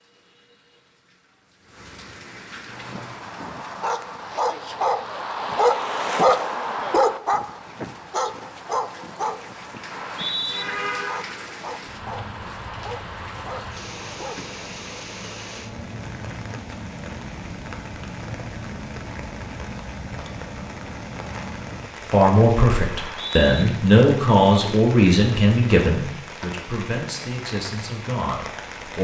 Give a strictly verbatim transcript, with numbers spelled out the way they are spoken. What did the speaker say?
Far more perfect. Then, no cause or reason can be given which prevents the existence of God,